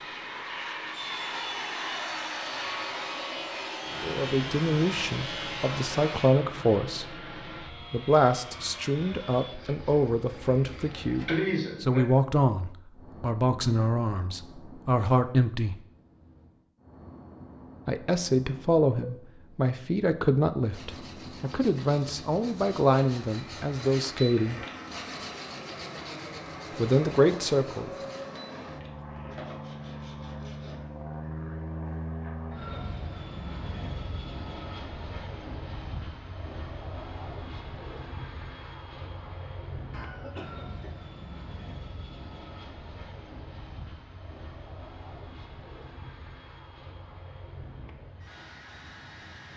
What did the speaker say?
of a diminution of the cyclonic force. The blast streamed up and over the front of the cube. So we walked on, our box in our arms, our heart empty. I essayed to follow him. My feet I could not lift. I could advance only by gliding them as though skating. Within the great circle,